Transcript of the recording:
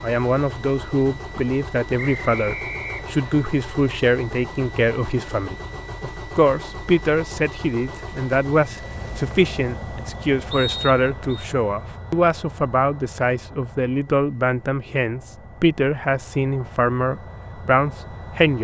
I am one of those who believe that every father should do his full share in taking care of his family. Of course, Peter said he did, and that was sufficient excuse for Strutter to show off. He was of about the size of the little bantam hens Peter has seen in Farmer Brown's hen